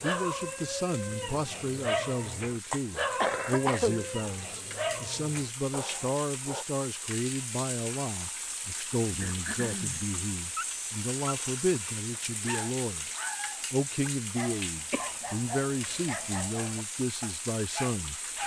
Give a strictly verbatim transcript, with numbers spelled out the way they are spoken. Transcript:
We worship the sun and prostrate ourselves thereto. O Wazir Pharaoh, the sun is but a star of the stars created by Allah. Extolled and exalted be He, and Allah forbid that it should be a Lord. O King of the age, in very sooth we know that this is thy son,